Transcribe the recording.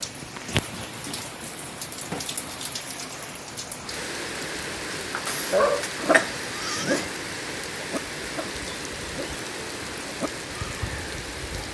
(no speech)